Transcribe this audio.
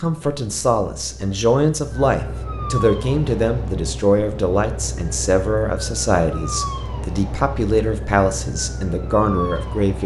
comfort and solace and joyance of life, till there came to them the destroyer of delights and severer of societies, the depopulator of palaces and the garnerer of graveyards.